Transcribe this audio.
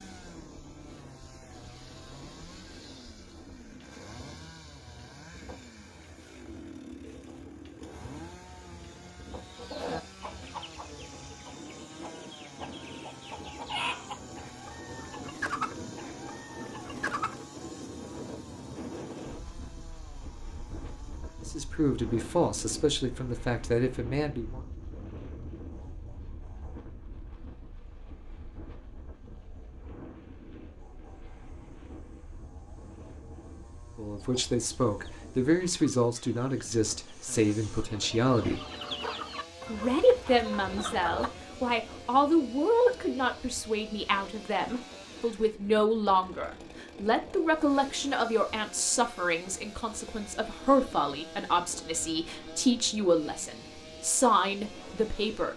This is proved to be false, especially from the fact that if a man be one... of which they spoke, the various results do not exist save in potentiality. Credit them, Mademoiselle. Why, all the world could not persuade me out of them. Filled with no longer. Let the recollection of your aunt's sufferings in consequence of her folly and obstinacy teach you a lesson. Sign the paper.